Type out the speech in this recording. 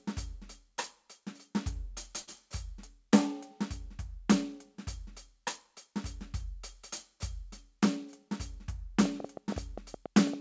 (no speech)